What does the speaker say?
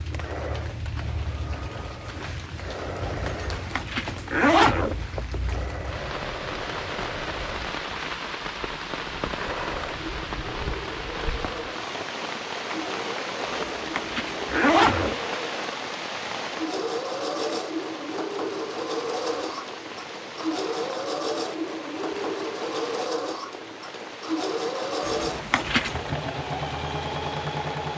(no speech)